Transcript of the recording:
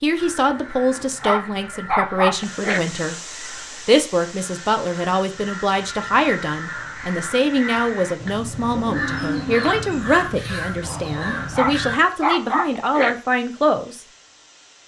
Here he sawed the poles to stove lengths in preparation for the winter. This work Mrs. Butler had always been obliged to hire done, and the saving now was of no small moment to her. "We are going to rough it, you understand, so we shall have to leave behind all our fine clothes."